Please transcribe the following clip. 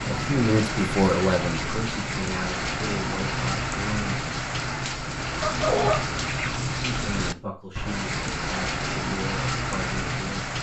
A few minutes before 11, Percy came out of the cave white hot room. Buckle shoes.